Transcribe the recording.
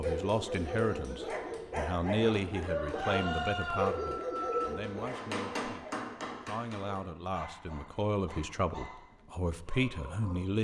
his lost inheritance and how nearly he had reclaimed the better part of it, and then once more crying aloud at last in the coil of his trouble, "Oh, if Peter only lived!"